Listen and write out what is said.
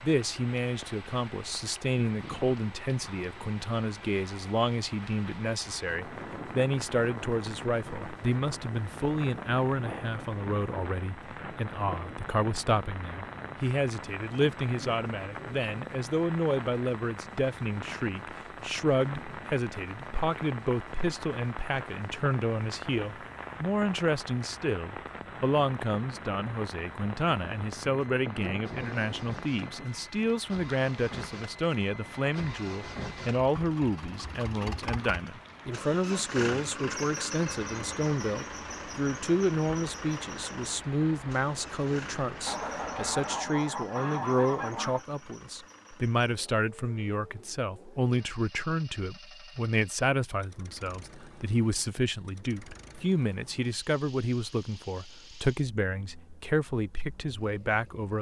This he managed to accomplish, sustaining the cold intensity of Quintana's gaze as long as he deemed it necessary. Then he started towards his rifle. They must have been fully an hour and a half on the road already, and the car was stopping now. He hesitated, lifting his automatic, then, as though annoyed by Leverett's deafening shriek, shrugged, hesitated, pocketed both pistol and packet, and turned on his heel. More interesting still, along comes Don Jose Quintana and his celebrated gang of international thieves, and steals from the Grand Duchess of Estonia the flaming jewel and all her rubies, emeralds, and diamonds. In front of the schools, which were extensive and stone-built, grew 2 enormous beeches with smooth mouse-colored trunks, as such trees will only grow on chalk uplands. They might have started from New York itself, only to return to it when they had satisfied themselves that he was sufficiently duped. In a few minutes he discovered what he was looking for, took his bearings, carefully picked his way back over